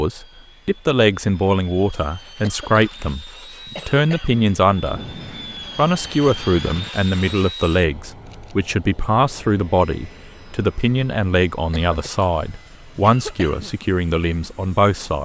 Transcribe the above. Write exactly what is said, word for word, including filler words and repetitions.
Dip the legs in boiling water and scrape them. Turn the pinions under. Run a skewer through them and the middle of the legs, which should be passed through the body, to the pinion and leg on the other side, one skewer securing the limbs on both sides.